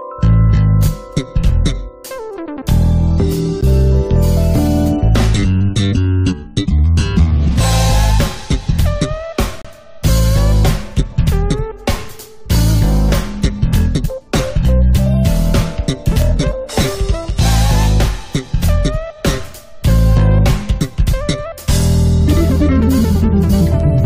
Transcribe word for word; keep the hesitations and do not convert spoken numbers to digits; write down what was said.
(no speech)